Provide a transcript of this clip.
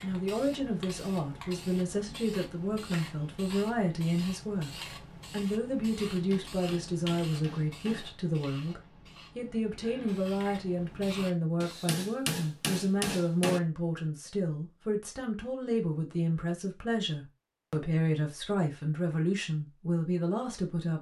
Now, the origin of this art was the necessity that the workman felt for variety in his work, and though the beauty produced by this desire was a great gift to the world, yet the obtaining variety and pleasure in the work by the workman was a matter of more importance still, for it stamped all labour with the impress of pleasure. A period of strife and revolution will be the last to put up